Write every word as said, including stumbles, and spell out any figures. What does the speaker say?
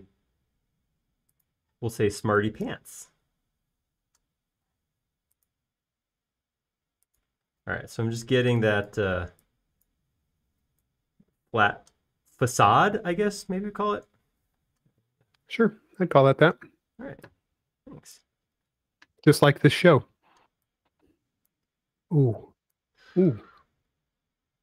we'll say Smarty Pants. All right, so I'm just getting that uh, flat facade, I guess, maybe we call it. Sure, I'd call that that. All right, thanks. Just like this show. Ooh, ooh.